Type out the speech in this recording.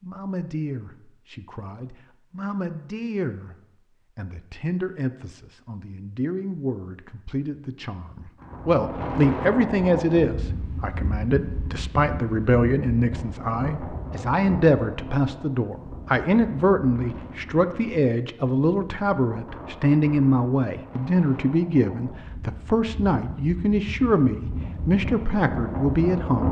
"Mama dear," she cried, "Mama dear." And the tender emphasis on the endearing word completed the charm. "Well, leave everything as it is," I commanded, despite the rebellion in Nixon's eye. As I endeavored to pass the door, I inadvertently struck the edge of a little tabaret standing in my way. "Dinner to be given the first night you can assure me Mr. Packard will be at home."